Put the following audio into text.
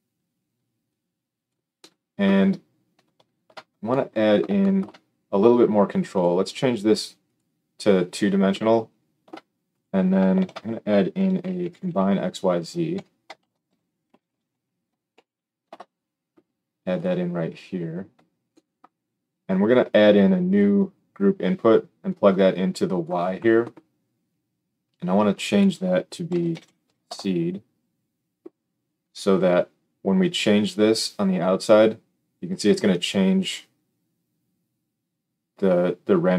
And I want to add in a little bit more control. Let's change this to 2-dimensional. And then I'm going to add in a combine XYZ. Add that in right here. And we're going to add in a new group input and plug that into the Y here. And I want to change that to be seed so that when we change this on the outside, you can see it's going to change the render.